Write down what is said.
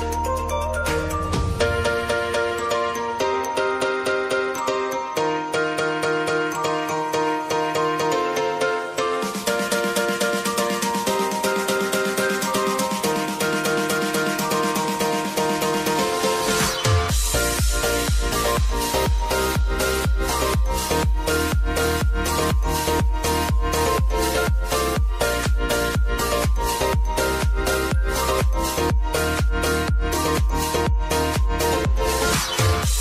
(no speech)